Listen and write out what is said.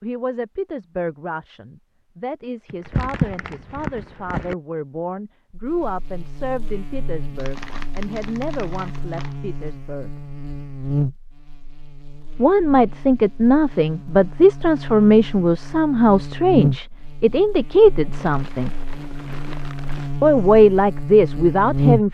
He was a Petersburg Russian. That is, his father and his father's father were born, grew up and served in Petersburg, and had never once left Petersburg. One might think it nothing, but this transformation was somehow strange. It indicated something. Go away like this without having